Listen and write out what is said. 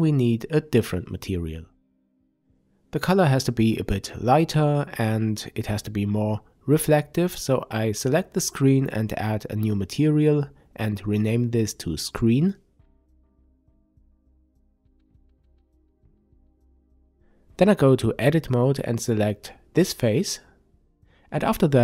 we need a different material. The color has to be a bit lighter and it has to be more reflective, so I select the screen and add a new material and rename this to screen. Then I go to edit mode and select this face, and after that